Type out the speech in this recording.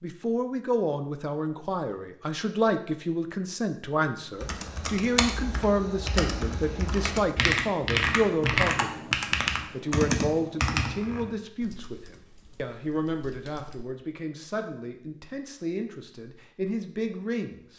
Before we go on with our inquiry, I should like, if you will consent to answer, to hear you confirm the statement that you disliked your father, Fyodor Pavlovich, that you were involved in continual disputes with him. He remembered it afterwards, became suddenly intensely interested in his big rings.